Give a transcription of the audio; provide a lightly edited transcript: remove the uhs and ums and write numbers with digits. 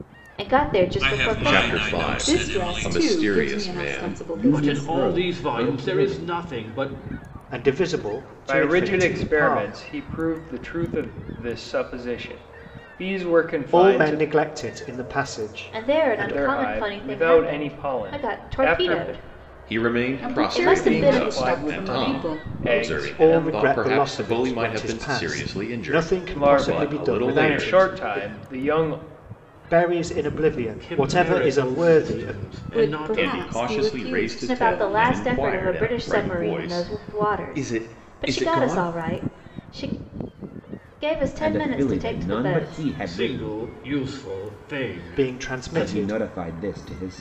I got there just before Chapter 5. A Mysterious Man. But in all these volumes, there is nothing but indivisible. By rigid experiments, he proved the truth of this supposition. Bees were confined. All men neglected in the passage. And there, an uncommon funny thing without any pollen. I got torpedoed. He remained prostrate and Tom, observing him, thought perhaps the bully might have been seriously injured. Nothing can possibly be done within a short time. The young buries in oblivion whatever is unworthy and not Andy cautiously raised his head about the last effort of a British submarine in those waters. But she got us all right. She gave us 10 minutes to take to the boat. Single useful thing being transmitted. He notified this to his